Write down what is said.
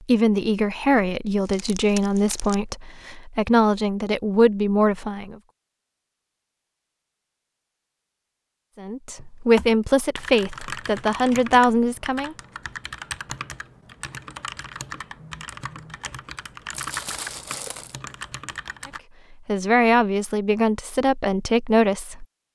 Even the eager Harriet yielded to Jane on this point, acknowledging that it would be mortifying. With implicit faith that the 100,000 is coming. Has very obviously begun to sit up and take notice.